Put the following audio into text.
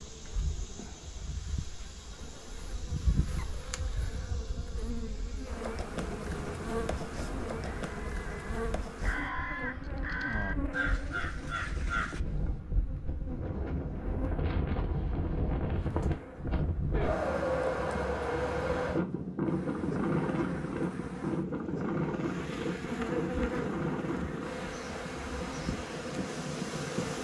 (no speech)